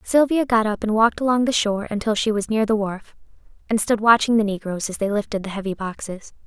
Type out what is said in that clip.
Sylvia got up and walked along the shore until she was near the wharf, and stood watching the Negroes as they lifted the heavy boxes.